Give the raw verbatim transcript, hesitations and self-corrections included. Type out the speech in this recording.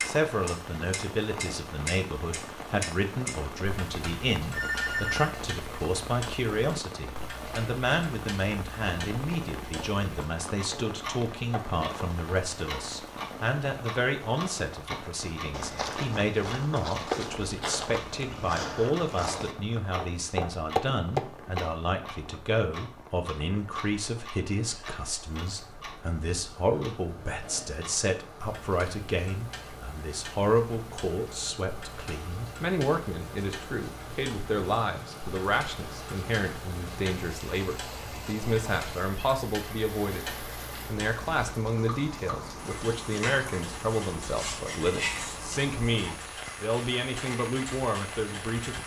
Several of the notabilities of the neighbourhood had ridden or driven to the inn, attracted of course by curiosity, and the man with the maimed hand immediately joined them as they stood talking apart from the rest of us, and at the very onset of the proceedings he made a remark which was expected by all of us that knew how these things are done, and are likely to go, of an increase of hideous customs, and this horrible bedstead set upright again, and this horrible court swept clean. Many workmen, it is true, paid with their lives for the rashness inherent in this dangerous labour. These mishaps are impossible to be avoided, and they are classed among the details with which the Americans trouble themselves by living. Sink me, they'll be anything but lukewarm if there's a breach of